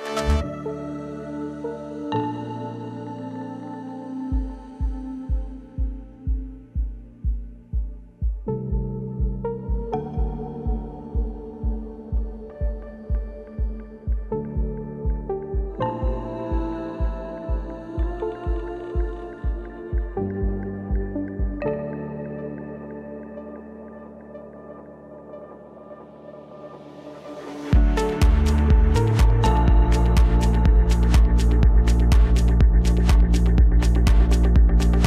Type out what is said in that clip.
(no speech)